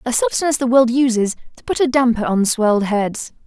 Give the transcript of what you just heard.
a substance the world uses to put a damper on swelled heads.